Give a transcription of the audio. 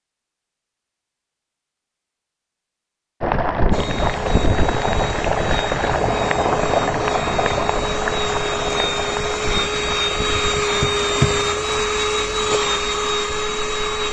(no speech)